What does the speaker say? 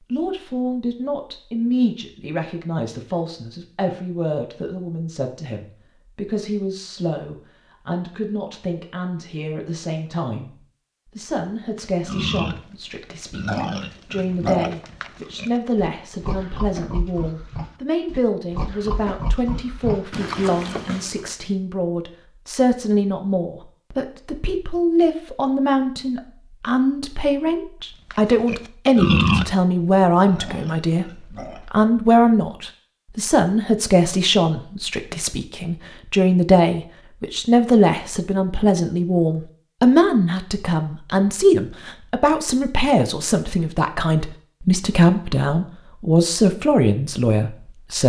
Lord Fawn did not immediately recognise the falseness of every word that the woman said to him, because he was slow, and could not think and hear at the same time. The sun had scarcely shone, strictly speaking, during the day, which nevertheless had been unpleasantly warm. The main building was about 24 feet long and 16 broad, certainly not more. But the people live on the mountain and pay rent? I don't want anybody to tell me where I'm to go, my dear, and where I'm not. The sun had scarcely shone, strictly speaking, during the day, which nevertheless had been unpleasantly warm. A man had to come and see them, about some repairs or something of that kind. Mr. Camperdown was Sir Florian's lawyer,